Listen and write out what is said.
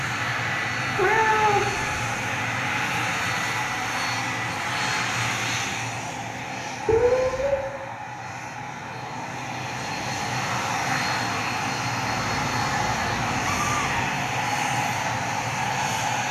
(no speech)